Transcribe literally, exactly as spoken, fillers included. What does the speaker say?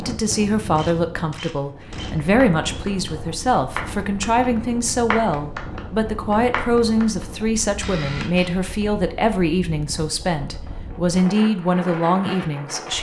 to see her father look comfortable, and very much pleased with herself for contriving things so well. But the quiet prosings of three such women made her feel that every evening so spent was indeed one of the long evenings she